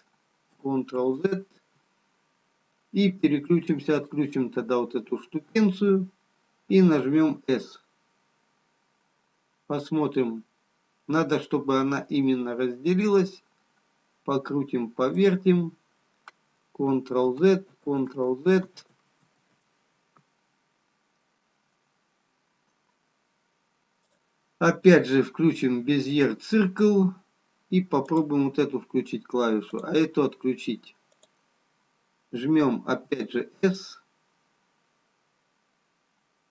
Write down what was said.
Ctrl-Z. И переключимся, отключим тогда вот эту штукенцию. И нажмем S. Посмотрим. Надо, чтобы она именно разделилась. Покрутим, повертим. Ctrl-Z, Ctrl-Z. Опять же включим Bezier Circle. И попробуем вот эту включить клавишу. А эту отключить. Жмем опять же S.